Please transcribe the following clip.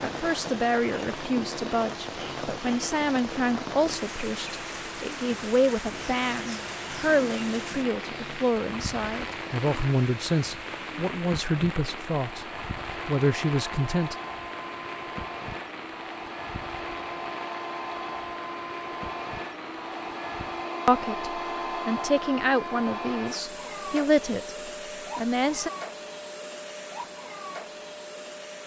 At first the barrier refused to budge, but when Sam and Frank also pushed, it gave way with a bang, hurling the trio to the floor inside. I've often wondered since what was her deepest thought, whether she was content. Pocket, and taking out one of these, he lit it, and then